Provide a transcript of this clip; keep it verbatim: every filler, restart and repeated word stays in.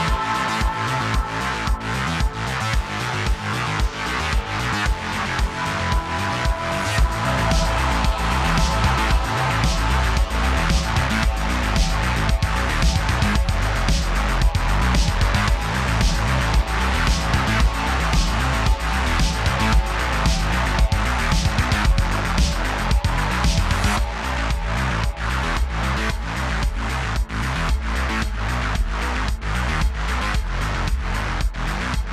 (no speech)